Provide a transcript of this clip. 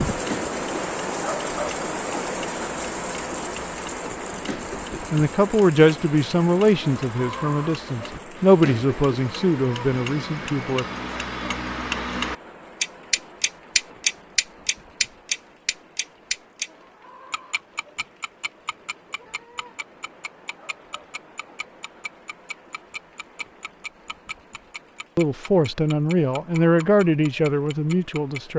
And the couple were judged to be some relations of his from a distance. Nobody supposing Sue to have been a recent pupil at little forced and unreal, and they regarded each other with a mutual distrust.